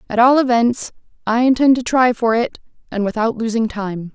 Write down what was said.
At all events, I intend to try for it, and without losing time.